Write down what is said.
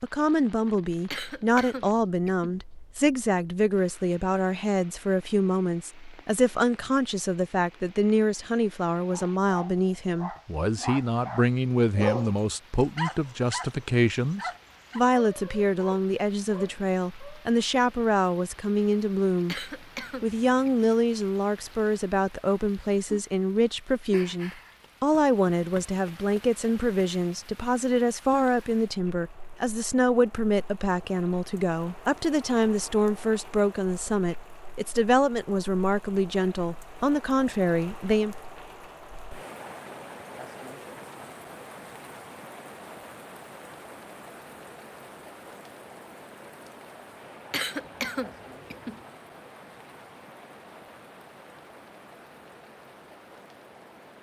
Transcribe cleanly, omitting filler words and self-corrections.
A common bumblebee, not at all benumbed, zigzagged vigorously about our heads for a few moments, as if unconscious of the fact that the nearest honeyflower was a mile beneath him. Was he not bringing with him the most potent of justifications? Violets appeared along the edges of the trail, and the chaparral was coming into bloom, with young lilies and larkspurs about the open places in rich profusion. All I wanted was to have blankets and provisions deposited as far up in the timber as the snow would permit a pack animal to go. Up to the time the storm first broke on the summit, its development was remarkably gentle. On the contrary,